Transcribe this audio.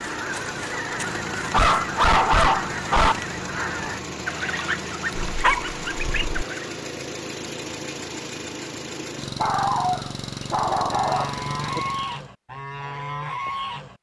(no speech)